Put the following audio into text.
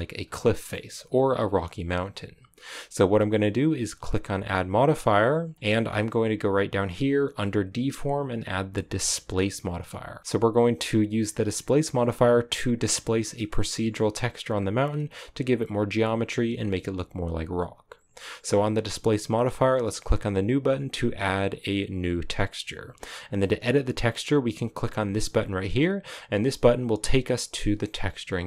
like a cliff face or a rocky mountain. So what I'm going to do is click on Add Modifier, and I'm going to go right down here under Deform and add the Displace modifier. So we're going to use the Displace modifier to displace a procedural texture on the mountain to give it more geometry and make it look more like rock. So on the Displace modifier, let's click on the New button to add a new texture. And then to edit the texture, we can click on this button right here, and this button will take us to the texturing